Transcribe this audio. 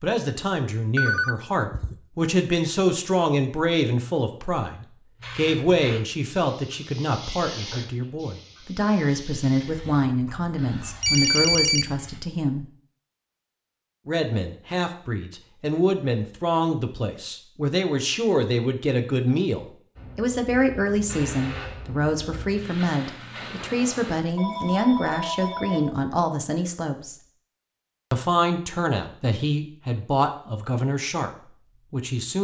But as the time drew near, her heart, which had been so strong and brave and full of pride, gave way, and she felt that she could not part with her dear boy. The dyer is presented with wine and condiments when the girdle is entrusted to him. Red men, half breeds, and wood men thronged the place, where they were sure they would get a good meal. It was a very early season. The roads were free from mud, the trees were budding, and the young grass showed green on all the sunny slopes. A fine turn out that he had bought of Governor Sharp, which he soon